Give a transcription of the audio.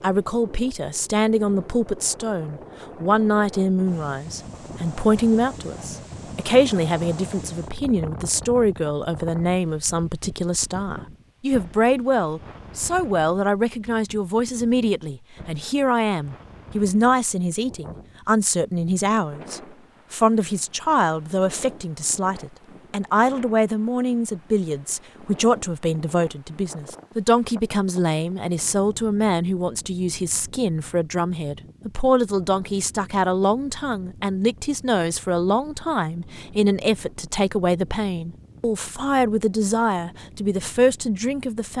I recall Peter standing on the pulpit stone one night ere moonrise and pointing them out to us, occasionally having a difference of opinion with the story girl over the name of some particular star. "You have brayed well, so well that I recognised your voices immediately, and here I am." He was nice in his eating, uncertain in his hours, fond of his child though affecting to slight it, and idled away the mornings at billiards, which ought to have been devoted to business. The donkey becomes lame and is sold to a man who wants to use his skin for a drumhead. The poor little donkey stuck out a long tongue and licked his nose for a long time in an effort to take away the pain, all fired with a desire to be the first to drink of the